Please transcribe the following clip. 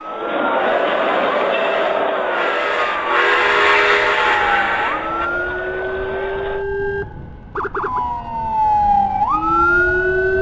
(no speech)